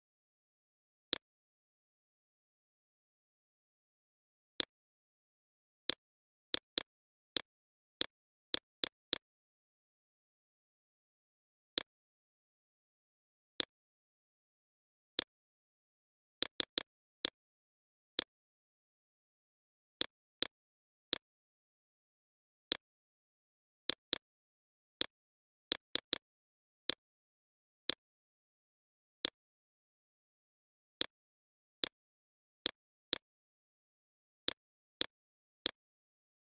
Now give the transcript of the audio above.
(no speech)